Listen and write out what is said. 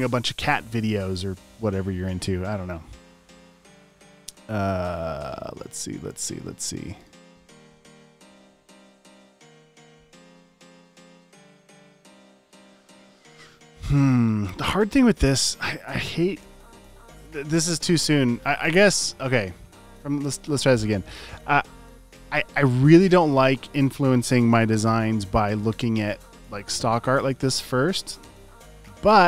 a bunch of cat videos or whatever you're into. I don't know. Let's see. The hard thing with this, I hate. This is too soon. I guess. Okay, let's try this again. I really don't like influencing my designs by looking at like stock art like this first, but